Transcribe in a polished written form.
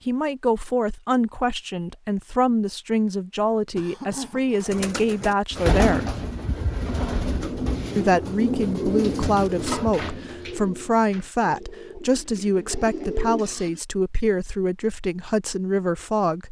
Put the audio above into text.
he might go forth unquestioned and thrum the strings of jollity as free as any gay bachelor there. Through that reeking blue cloud of smoke from frying fat, just as you expect the Palisades to appear through a drifting Hudson River fog,